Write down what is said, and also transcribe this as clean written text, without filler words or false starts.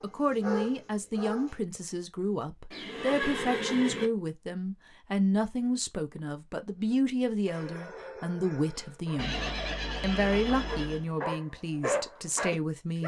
Accordingly, as the young princesses grew up, their perfections grew with them, and nothing was spoken of but the beauty of the elder and the wit of the younger. I'm very lucky in your being pleased to stay with me,